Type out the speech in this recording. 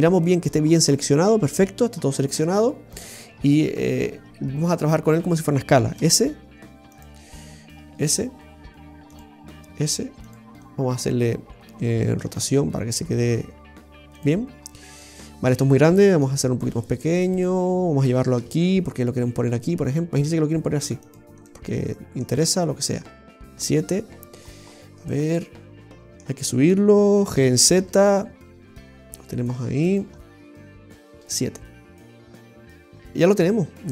Miramos bien que esté bien seleccionado, perfecto, está todo seleccionado. Y vamos a trabajar con él como si fuera una escala. S. Vamos a hacerle rotación para que se quede bien. Vale, esto es muy grande, vamos a hacerlo un poquito más pequeño. Vamos a llevarlo aquí, porque lo quieren poner aquí, por ejemplo. Imagínense que lo quieren poner así, porque interesa lo que sea. 7. A ver, hay que subirlo. G en Z. Lo tenemos ahí. 7. Ya lo tenemos.